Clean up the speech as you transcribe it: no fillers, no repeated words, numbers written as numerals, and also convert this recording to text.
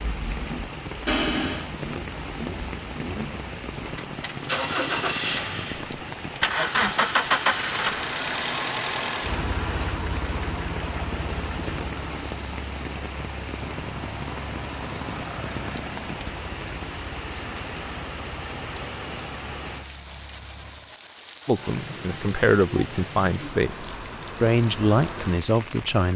In a comparatively confined space. Strange likeness of the China